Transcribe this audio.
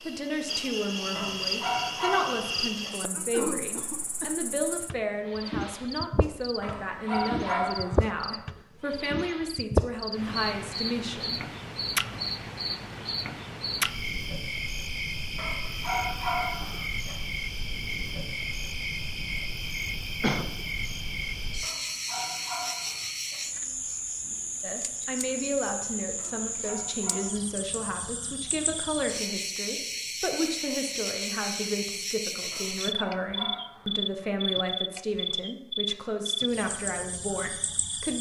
The dinners too were more homely, though not less plentiful and savory, and the bill of fare in one house would not be so like that in another as it is now, for family receipts were held in high estimation. I may be allowed to note some of those changes in social habits which give a color to history, but which the historian has the greatest difficulty in recovering. To the family life at Steventon, which closed soon after I was born,